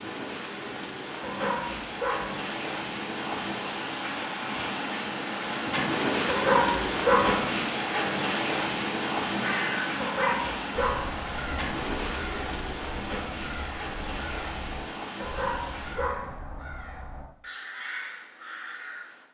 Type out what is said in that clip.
(no speech)